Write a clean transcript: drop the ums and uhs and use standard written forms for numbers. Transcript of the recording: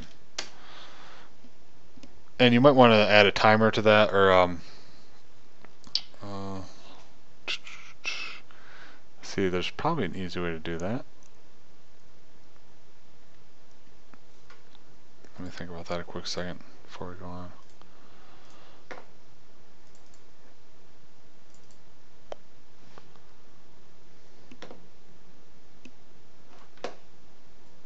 And you might want to add a timer to that, or see, there's probably an easy way to do that. Let me think about that a quick second before we go on.